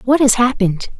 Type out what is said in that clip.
What has happened?